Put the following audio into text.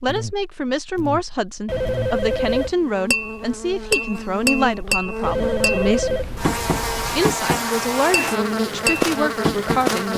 Let us make for Mr. Morse Hudson of the Kennington Road and see if he can throw any light upon the problem of masonry. Inside was a large room in which 50 workers were carving